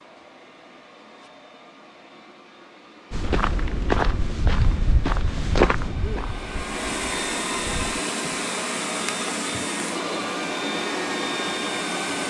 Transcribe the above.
(no speech)